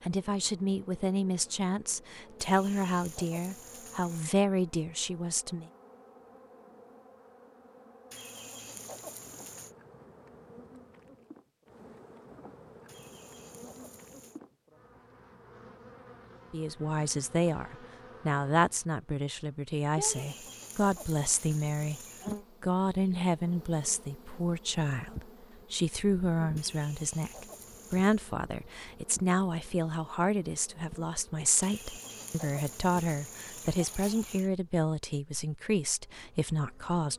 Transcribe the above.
And if I should meet with any mischance, tell her how dear, how very dear she was to me. Be as wise as they are. Now that's not British liberty, I say. God bless thee, Mary. God in heaven bless thee, poor child. She threw her arms round his neck. Grandfather, it's now I feel how hard it is to have lost my sight. Had taught her that his present irritability was increased, if not caused,